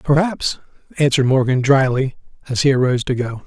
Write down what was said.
"Perhaps," answered Morgan dryly as he arose to go.